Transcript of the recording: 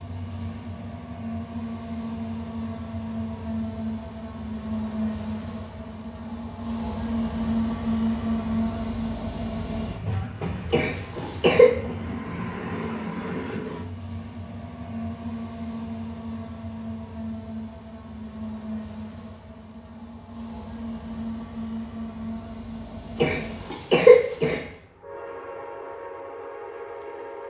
(no speech)